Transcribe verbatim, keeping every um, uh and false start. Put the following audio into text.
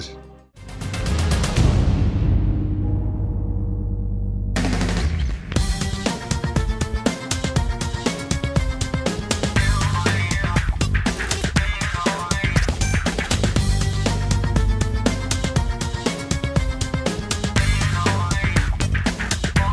(no speech)